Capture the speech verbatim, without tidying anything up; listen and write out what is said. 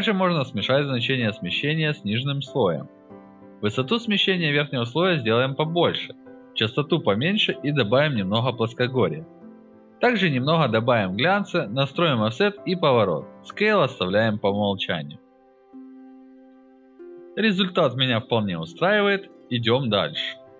Также можно смешать значение смещения с нижним слоем. Высоту смещения верхнего слоя сделаем побольше, частоту поменьше и добавим немного плоскогорья. Также немного добавим глянца, настроим офсет и поворот. Scale оставляем по умолчанию. Результат меня вполне устраивает, идем дальше.